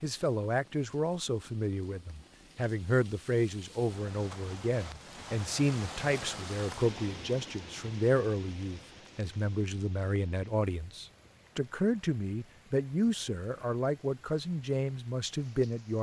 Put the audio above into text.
His fellow actors were also familiar with him, having heard the phrases over and over again, and seen the types with their appropriate gestures from their early youth as members of the marionette audience. It occurred to me that you, sir, are like what Cousin James must have been at your